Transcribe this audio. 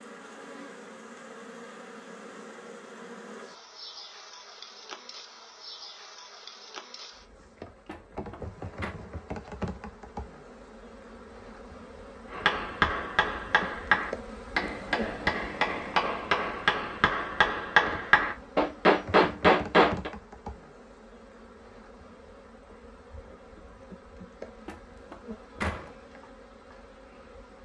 (no speech)